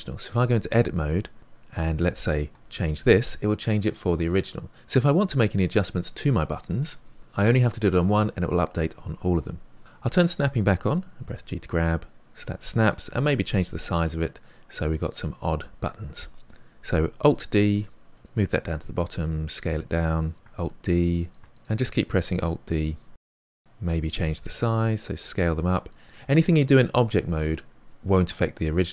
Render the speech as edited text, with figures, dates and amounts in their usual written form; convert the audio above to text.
So if I go into edit mode and let's say change this, it will change it for the original. So if I want to make any adjustments to my buttons, I only have to do it on one and it will update on all of them. I'll turn snapping back on and press G to grab, so that snaps, and maybe change the size of it so we've got some odd buttons. So Alt D, move that down to the bottom, scale it down, Alt D, and just keep pressing Alt D. Maybe change the size, so scale them up. Anything you do in object mode won't affect the original.